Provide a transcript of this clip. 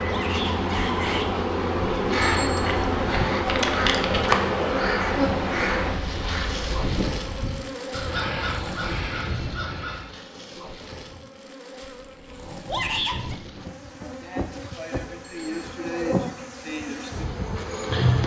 Despite everything yesterday, as you can see, there's still